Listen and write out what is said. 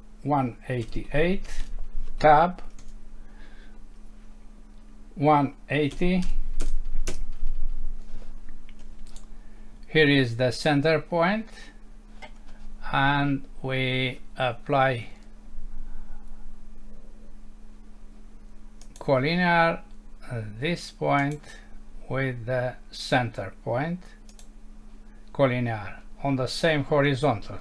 188, tab 180. Here is the center point, and we apply collinear this point with the center point, collinear on the same horizontal.